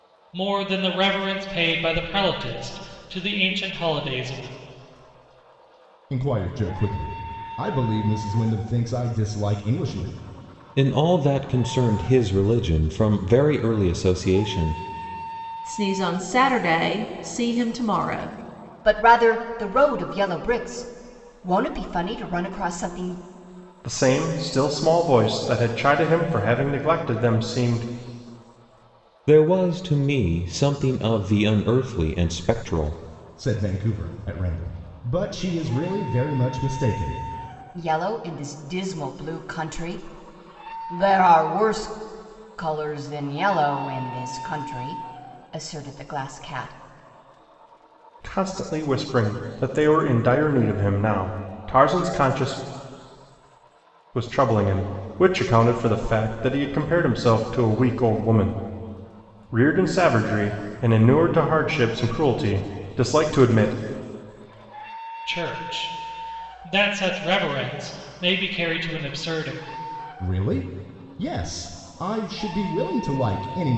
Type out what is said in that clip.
more than the reverence paid by the prelatist to the ancient holidays of Inquired Joe quickly. I believe Mrs. Wyndham thinks I dislike Englishmen. In all that concerned his religion from very early association. Sneeze on Saturday, see him tomorrow. But rather the road of yellow bricks. Won't it be funny to run across something? The same still small voice that had chided him for having neglected them seemed. There was to me something of the unearthly and spectral, said Vancouver at random. But she is really very much mistaken. Yellow in this dismal blue country? There are worse colors than yellow in this country, asserted the glass cat. Constantly whispering that they were in dire need of him now, Tarzan's conscience was troubling him, which accounted for the fact that he had compared himself to a weak old woman. Reared in savagery and inured to hardships and cruelty, disliked to admit church, that such reverence may be carried to an absurdity. Really? Yes, I should be willing to like any